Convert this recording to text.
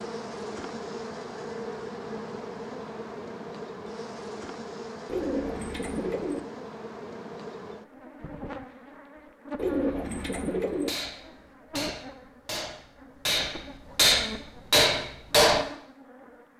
(no speech)